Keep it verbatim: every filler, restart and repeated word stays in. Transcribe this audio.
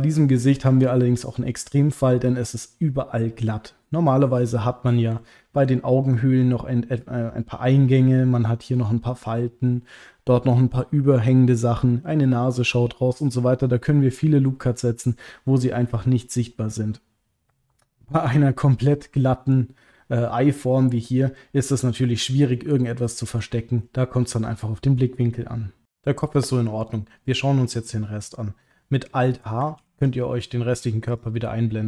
In diesem Gesicht haben wir allerdings auch einen Extremfall, denn es ist überall glatt. Normalerweise hat man ja bei den Augenhöhlen noch ein, ein paar Eingänge, man hat hier noch ein paar Falten, dort noch ein paar überhängende Sachen, eine Nase schaut raus und so weiter. Da können wir viele Loop-Cuts setzen, wo sie einfach nicht sichtbar sind. Bei einer komplett glatten äh, Eiform wie hier ist es natürlich schwierig, irgendetwas zu verstecken. Da kommt es dann einfach auf den Blickwinkel an. Der Kopf ist so in Ordnung. Wir schauen uns jetzt den Rest an. Mit Alt H könnt ihr euch den restlichen Körper wieder einblenden.